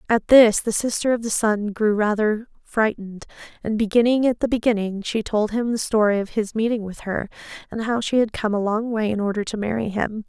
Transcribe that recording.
At this, the sister of the sun grew rather frightened, and beginning at the beginning, she told him the story of his meeting with her, and how she had come a long way in order to marry him.